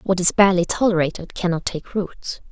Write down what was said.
What is barely tolerated cannot take root.